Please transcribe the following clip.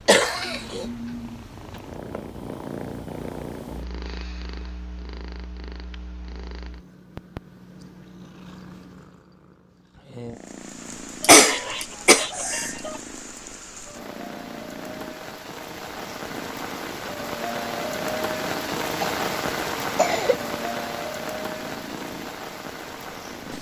(no speech)